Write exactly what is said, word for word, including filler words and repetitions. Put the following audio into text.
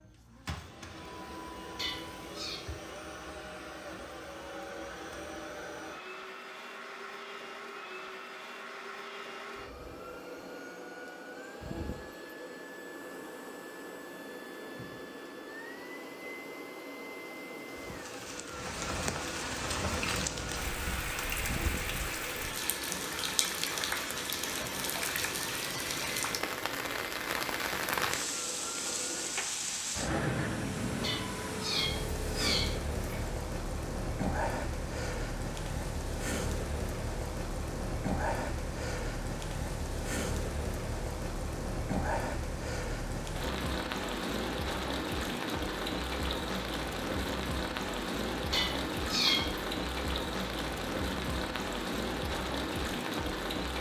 (no speech)